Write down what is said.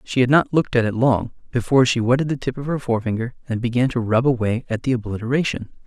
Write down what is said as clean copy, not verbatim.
She had not looked at it long before she wetted the tip of her forefinger and began to rub away at the obliteration.